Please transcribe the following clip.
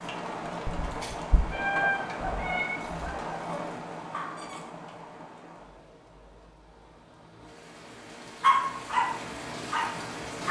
(no speech)